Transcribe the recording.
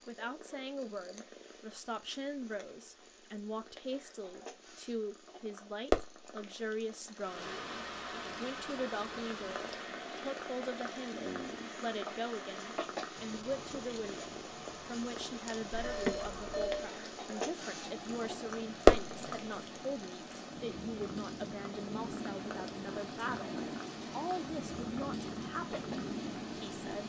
Without saying a word, Rostopchín rose and walked hastily to his light, luxurious drawing room, went to the balcony door, took hold of the handle, let it go again, and went to the window, from which he had a better view of the whole crowd. "Indifferent if your Serene Highness had not told me that you would not abandon Moscow without another battle, all this would not have happened," he said.